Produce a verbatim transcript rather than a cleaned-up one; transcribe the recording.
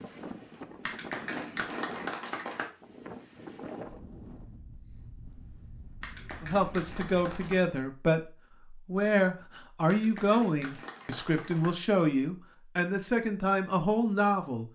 Help us to go together, but where are you going? The script and we'll show you. And the second time, a whole novel.